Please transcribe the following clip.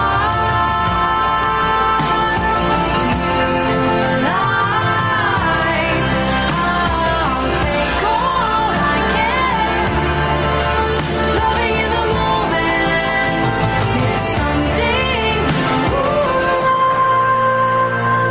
(no speech)